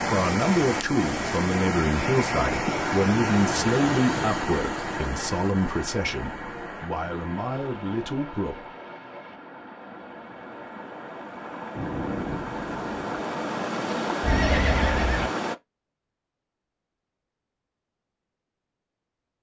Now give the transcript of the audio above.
For a number of tools from the neighboring hillside were moving slowly upward in solemn procession, while a mild little brook